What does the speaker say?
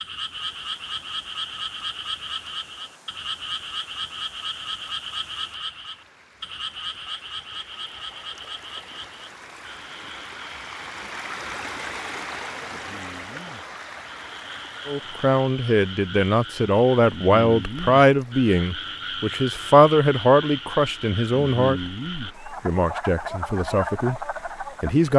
Crowned head did there not sit all that wild pride of being, which his father had hardly crushed in his own heart, remarks Jackson philosophically, and he's got